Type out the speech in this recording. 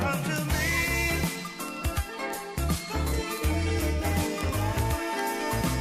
(no speech)